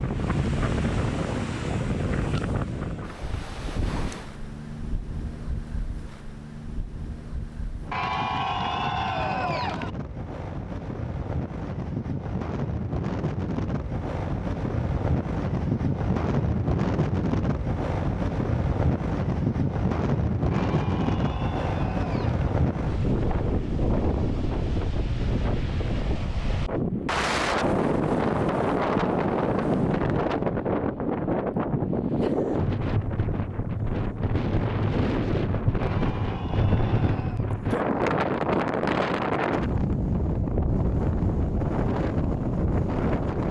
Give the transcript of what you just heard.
(no speech)